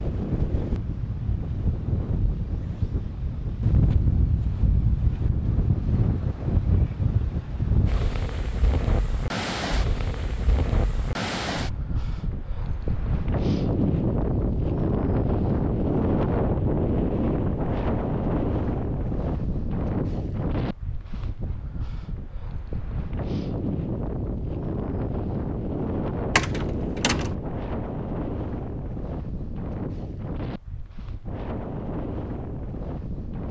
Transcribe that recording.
(no speech)